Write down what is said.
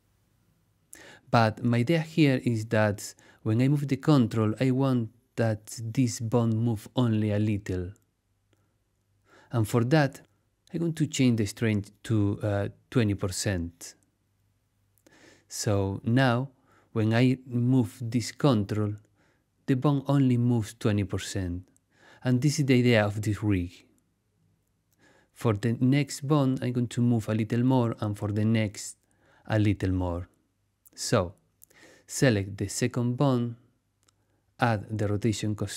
But my idea here is that when I move the control, I want that this bond move only a little. And for that, I'm going to change the strength to 20%. So now, when I move this control, the bond only moves 20%. And this is the idea of this rig. For the next bond, I'm going to move a little more, and for the next, a little more. So, select the second bond, add the rotation